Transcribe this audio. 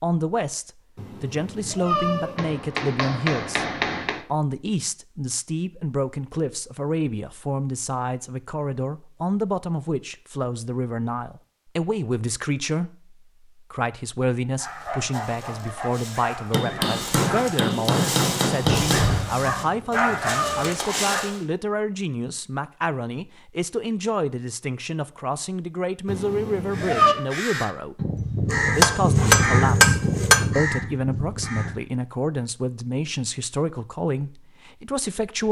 On the west, the gently sloping but naked Libyan hills. On the east, the steep and broken cliffs of Arabia form the sides of a corridor on the bottom of which flows the river Nile. "Away with this creature!" cried his worthiness, pushing back as before the bite of a reptile. "Furthermore," said she, "our highfalutin, aristocratic literary genius, Mac A'Rony, is to enjoy the distinction of crossing the great Missouri River Bridge in a wheelbarrow. This caused me to collapse, built it even approximately in accordance with the nation's historical calling. It was effectual